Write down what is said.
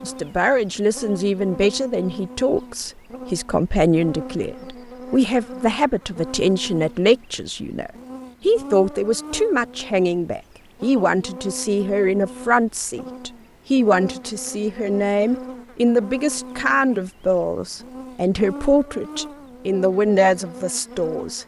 Mr. Burridge listens even better than he talks, his companion declared. We have the habit of attention at lectures, you know. He thought there was too much hanging back. He wanted to see her in a front seat. He wanted to see her name in the biggest kind of bills and her portrait in the windows of the stores.